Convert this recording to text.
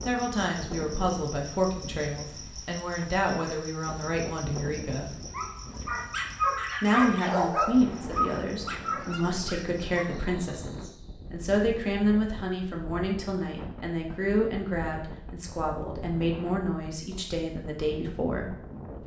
Several times we were puzzled by forking trails, and were in doubt whether we were on the right one to Eureka. Now we have no queen, said the others. We must take good care of the princesses. And so they crammed them with honey from morning till night, and they grew and grabbed and squabbled and made more noise each day than the day before.